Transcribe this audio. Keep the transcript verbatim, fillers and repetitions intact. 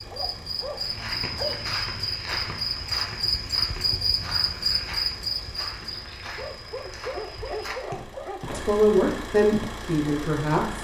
Full of work than even perhaps.